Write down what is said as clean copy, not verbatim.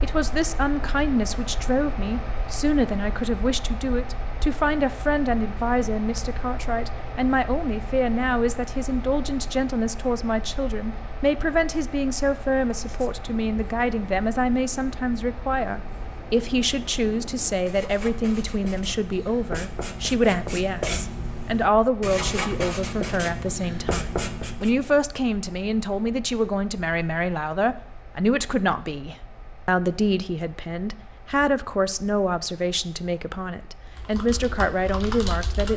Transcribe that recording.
It was this unkindness which drove me, sooner than I could have wished to do it, to find a friend and adviser in Mr. Cartwright, and my only fear now is that his indulgent gentleness towards my children may prevent his being so firm a support to me in the guiding them as I may sometimes require." If he should choose to say that everything between them should be over, she would acquiesce, and all the world should be over for her at the same time. "When you first came to me and told me that you were going to marry Mary Lowther, I knew it could not be." The deed he had penned had of course no observation to make upon it, and Mr. Cartwright only remarked that